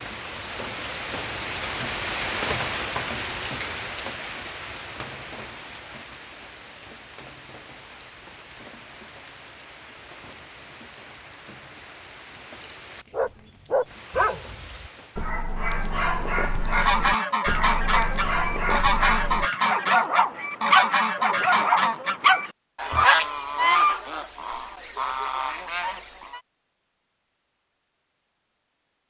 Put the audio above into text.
(no speech)